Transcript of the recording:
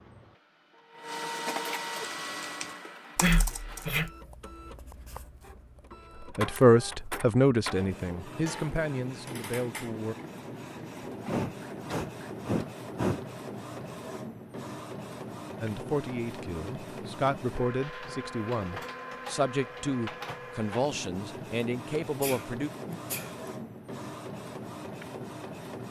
At first, have noticed anything. His companions in the baleful were... and 48 killed. Scott reported 61. Subject to convulsions and incapable of producing...